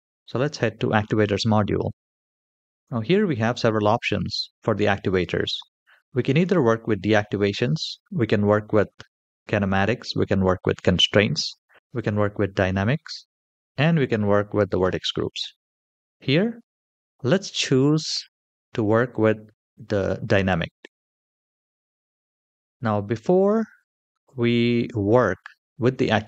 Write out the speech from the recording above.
So let's head to Activators module. Now here we have several options for the activators. We can either work with deactivations, we can work with kinematics, we can work with constraints, we can work with dynamics, and we can work with the vertex groups. Here, let's choose to work with the dynamic. Now, before we work with the